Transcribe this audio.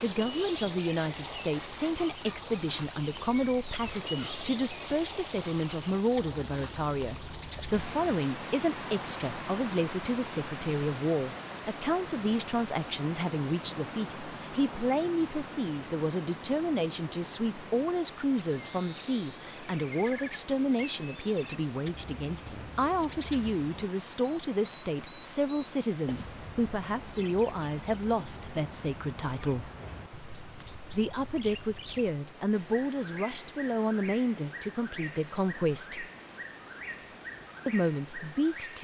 The government of the United States sent an expedition under Commodore Patterson to disperse the settlement of marauders at Barataria. The following is an extract of his letter to the Secretary of War. Accounts of these transactions having reached Lafitte, he plainly perceived there was a determination to sweep all his cruisers from the sea, and a war of extermination appeared to be waged against him. I offer to you to restore to this state several citizens who perhaps in your eyes have lost that sacred title. The upper deck was cleared and the boarders rushed below on the main deck to complete their conquest. The moment beat to